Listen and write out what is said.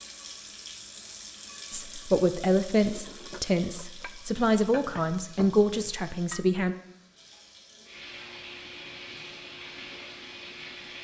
what with elephants, tents, supplies of all kinds and gorgeous trappings to be handled.